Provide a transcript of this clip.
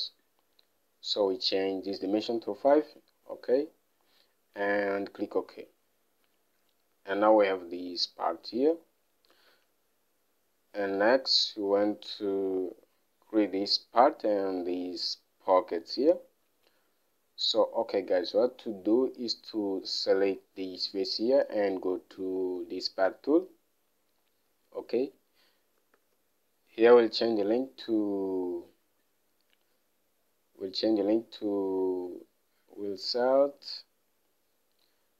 So we change this dimension to 5, okay, and click OK. And now we have this part here. And next we want to create this part and these pockets here. So okay guys, what to do is to select this face here and go to this path tool. Okay, here we'll change the length to we'll set